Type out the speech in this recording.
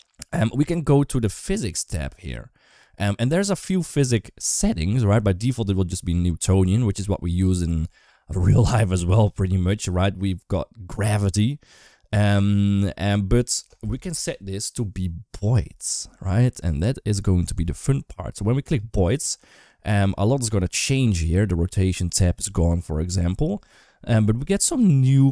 we can go to the physics tab here. And there's a few physics settings, right? By default, it will just be Newtonian, which is what we use in real life as well, pretty much, right? We've got gravity. But we can set this to be Boyds, right? And that is going to be the fun part. So when we click Boyds, a lot is going to change here. The rotation tab is gone, for example. But we get some new